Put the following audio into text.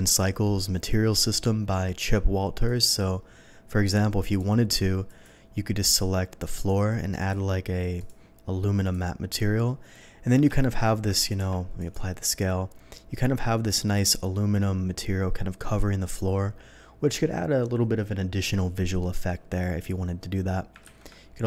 Cycles material system by Chip Walters. So for example, if you wanted to, you could just select the floor and add like a aluminum matte material, and then you kind of have this, let me apply the scale, you kind of have this nice aluminum material kind of covering the floor, which could add a little bit of an additional visual effect there if you wanted to do that.